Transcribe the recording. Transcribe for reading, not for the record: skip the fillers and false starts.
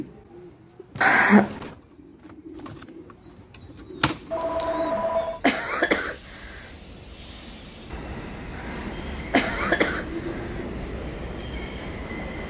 (no speech)